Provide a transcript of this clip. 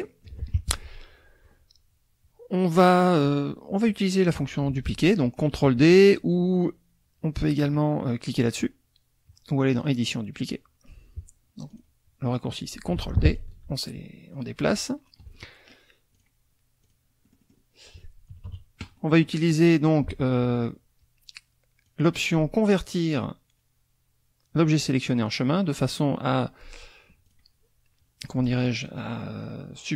On va utiliser la fonction dupliquer, donc CTRL-D, ou on peut également cliquer là-dessus, ou aller dans édition dupliquer. Donc, le raccourci c'est CTRL-D, on déplace. On va utiliser donc l'option convertir l'objet sélectionné en chemin, de façon à, comment dirais-je, à